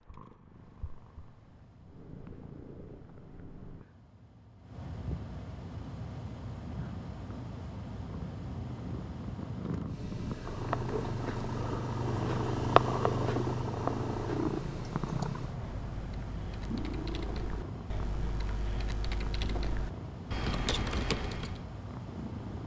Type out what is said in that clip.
(no speech)